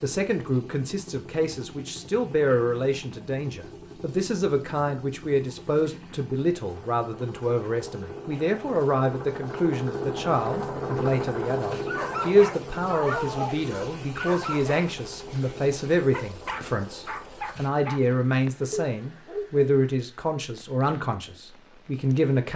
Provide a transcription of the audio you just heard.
The second group consists of cases which still bear a relation to danger, but this is of a kind which we are disposed to belittle rather than to overestimate. We therefore arrive at the conclusion that the child, and later the adult, fears the power of his libido because he is anxious in the face of everything. Difference. An idea remains the same whether it is conscious or unconscious. We can give an account